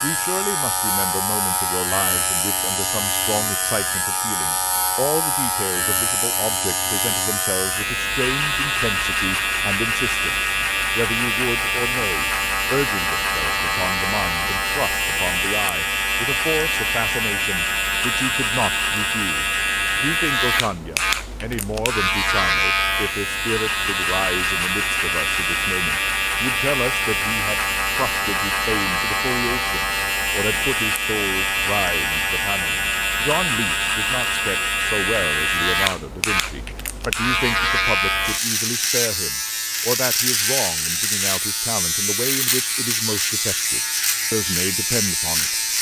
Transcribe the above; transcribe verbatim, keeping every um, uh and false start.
We surely must remember moments of your lives in which, under some strong excitement of feeling, all the details of visible objects presented themselves with a strange intensity and insistence, whether you would or no, urging themselves upon the mind and thrust upon the eye with a force of fascination which you could not refuse. Do you think, Ottanya, any more than Pisano, if his spirit could rise in the midst of us at this moment, would tell us that he had trusted his fame to the full ocean, or had put his soul's pride into the panel? John Leech does not sketch so well as Leonardo da Vinci, but do you think that the public could easily spare him, or that he is wrong in bringing out his talent in the way in which it is most effective? Those may depend upon it.